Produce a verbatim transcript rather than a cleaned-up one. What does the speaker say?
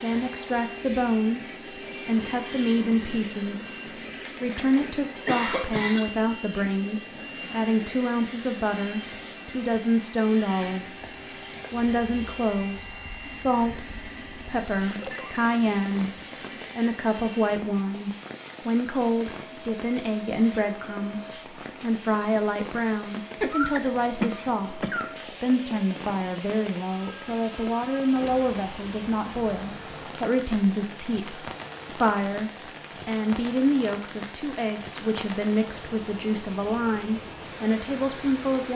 Then extract the bones and cut the meat in pieces. Return it to the saucepan without the brains, adding two ounces of butter, two dozen stoned olives, one dozen cloves, salt, pepper, cayenne, and a cup of white wine. When cold, dip in egg and breadcrumbs and fry a light brown. Cook until the rice is soft, then turn the fire very low so that the water in the lower vessel does not boil, but retains its heat. Fire, and beat in the yolks of two eggs which have been mixed with the juice of a lime and a tablespoonful of